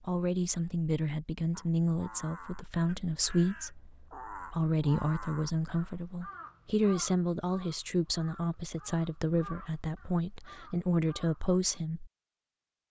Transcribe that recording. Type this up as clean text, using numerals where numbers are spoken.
Already something bitter had begun to mingle itself with the fountain of sweets. Already Arthur was uncomfortable. Peter assembled all his troops on the opposite side of the river at that point in order to oppose him.